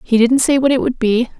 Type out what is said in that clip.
He didn't say what it would be,